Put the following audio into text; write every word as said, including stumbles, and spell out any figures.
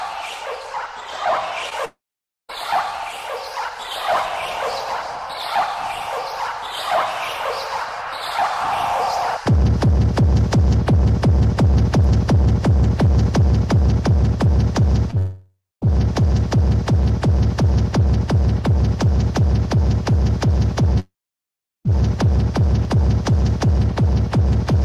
(no speech)